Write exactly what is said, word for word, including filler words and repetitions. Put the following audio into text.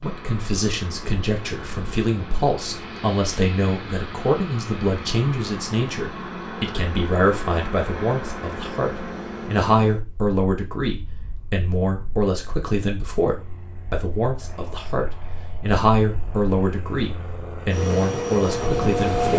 What can physicians conjecture from feeling a pulse, unless they know that according as the blood changes its nature, it can be rarefied by the warmth of the heart, in a higher or lower degree, and more or less quickly than before, by the warmth of the heart, in a higher or lower degree, and more or less quickly than before.